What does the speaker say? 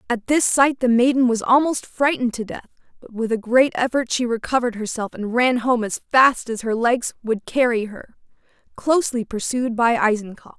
At this sight the maiden was almost frightened to death, but with a great effort she recovered herself and ran home as fast as her legs would carry her, closely pursued by Eisenkopf.